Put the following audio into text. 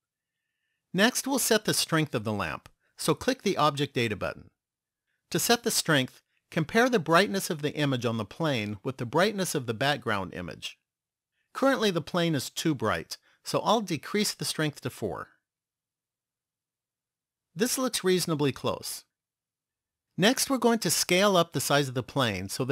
Next, we'll set the strength of the lamp, so click the Object Data button. To set the strength, compare the brightness of the image on the plane with the brightness of the background image. Currently the plane is too bright, so I'll decrease the strength to 4. This looks reasonably close. Next, we're going to scale up the size of the plane so that